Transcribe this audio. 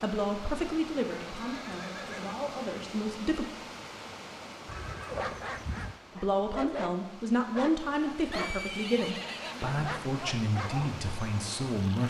A blow perfectly delivered upon the helm is of all others the most difficult. A blow upon the helm was not 1 time in 50 perfectly given. Bad fortune indeed to find so much.